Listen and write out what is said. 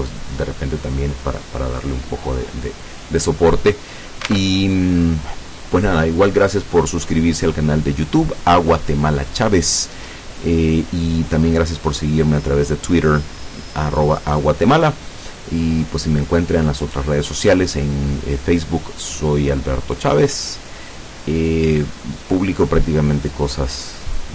pues de repente también para darle un poco de soporte. Y pues nada, igual gracias por suscribirse al canal de YouTube, a Guatemala Chávez, y también gracias por seguirme a través de Twitter, @aguatemala. Y pues si me encuentran en las otras redes sociales, en Facebook soy Alberto Chávez, publico prácticamente cosas